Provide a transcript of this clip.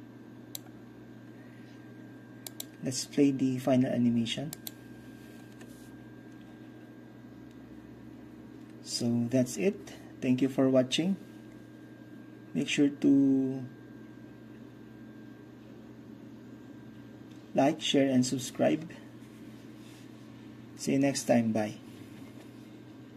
Let's play the final animation. So that's it. Thank you for watching. Make sure to like, share, and subscribe. See you next time. Bye.